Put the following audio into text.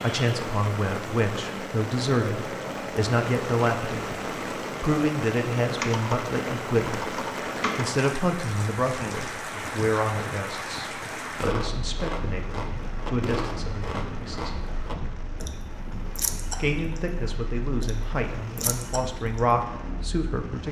a chance upon which, though deserted, is not yet dilapidated, proving that it has been but lately quitted, instead of hunting in the brushwood whereon it rests. Let us inspect the neighborhood to a distance of a few paces. Gain in thickness what they lose in height, and the unfostering rock suit her particularly.